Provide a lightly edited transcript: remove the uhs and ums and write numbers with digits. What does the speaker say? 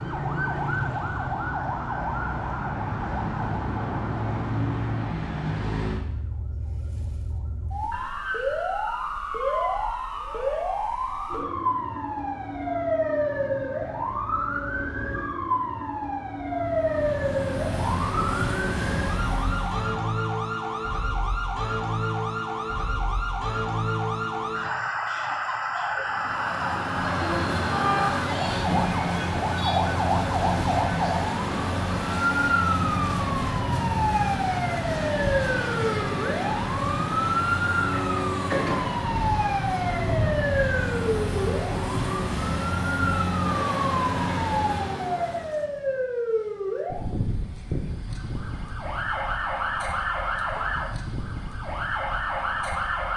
(no speech)